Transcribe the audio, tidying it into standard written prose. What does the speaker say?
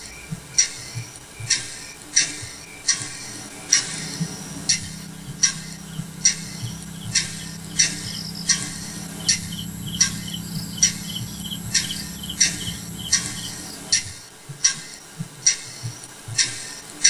(no speech)